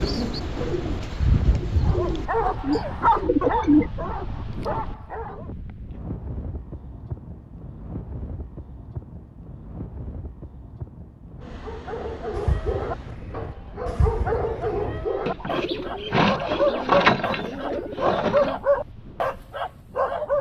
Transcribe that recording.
(no speech)